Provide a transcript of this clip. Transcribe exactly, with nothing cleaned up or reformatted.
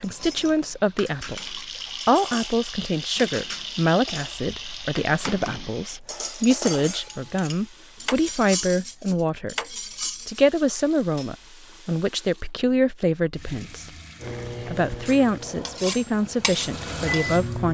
Constituents of the apple. All apples contain sugar, malic acid, or the acid of apples, mucilage, or gum, woody fiber, and water, together with some aroma, on which their peculiar flavor depends. About three ounces will be found sufficient for the above quantity.